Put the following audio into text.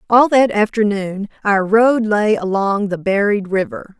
All that afternoon, our road lay along the buried river.